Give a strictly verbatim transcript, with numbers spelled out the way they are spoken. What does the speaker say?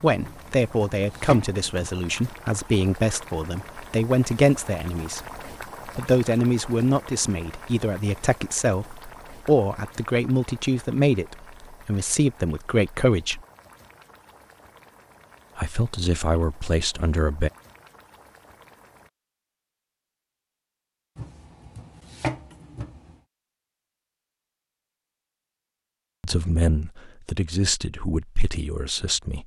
When, therefore, they had come to this resolution, as being best for them, they went against their enemies. But those enemies were not dismayed, either at the attack itself, or at the great multitudes that made it, and received them with great courage. I felt as if I were placed under a ban. Of men that existed who would pity or assist me.